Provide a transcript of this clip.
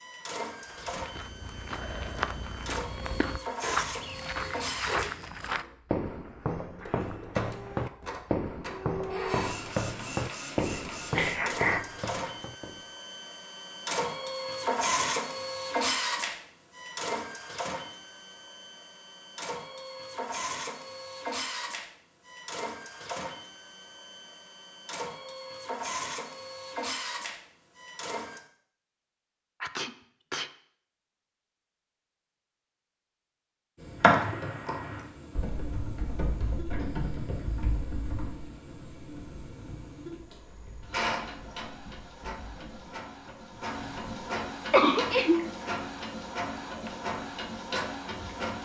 (no speech)